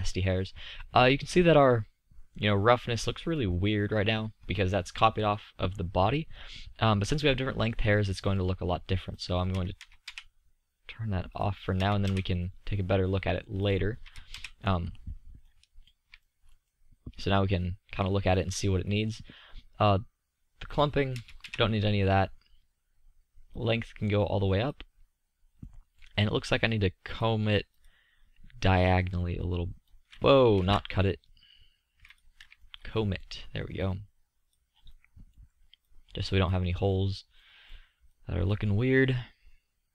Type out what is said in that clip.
nasty hairs. You can see that our roughness looks really weird right now because that's copied off of the body. But since we have different length hairs, it's going to look a lot different. So I'm going to turn that off for now, and then we can take a better look at it later. So now we can kind of look at it and see what it needs. The clumping, don't need any of that. Length can go all the way up. And it looks like I need to comb it diagonally a little. Whoa, not cut it. Comb it. There we go. Just so we don't have any holes that are looking weird.